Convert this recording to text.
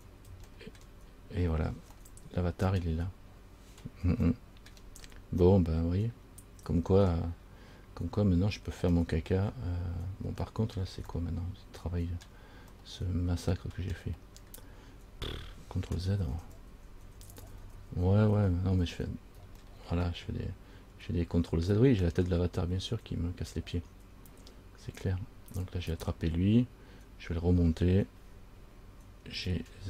Et voilà, l'avatar il est là. Bon bah oui, comme quoi maintenant je peux faire mon caca. Bon par contre là c'est quoi maintenant, ce travail, ce massacre que j'ai fait. CTRL Z. Ouais, non mais je fais, voilà, je fais des CTRL Z. Oui, j'ai la tête de l'avatar bien sûr qui me casse les pieds, c'est clair. Donc là j'ai attrapé lui, je vais le remonter. J'ai